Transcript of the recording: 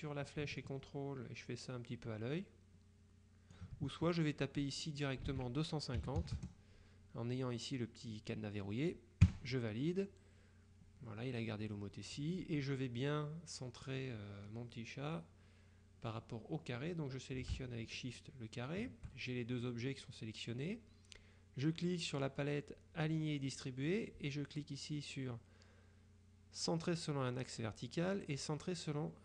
sur la flèche et CTRL et je fais ça un petit peu à l'œil. Ou soit je vais taper ici directement 250 en ayant ici le petit cadenas verrouillé. Je valide. Voilà, il a gardé l'homothétie et je vais bien centrer mon petit chat par rapport au carré. Donc je sélectionne avec Shift le carré. J'ai les deux objets qui sont sélectionnés. Je clique sur la palette aligner et distribuer et je clique ici sur centrer selon un axe vertical et centrer selon